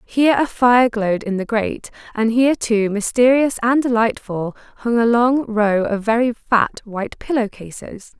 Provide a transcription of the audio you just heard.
Here a fire glowed in the grate, and here too, mysterious and delightful, hung a long row of very fat white pillowcases.